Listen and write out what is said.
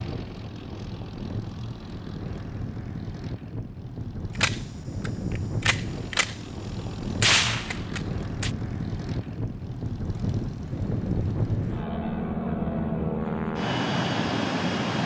(no speech)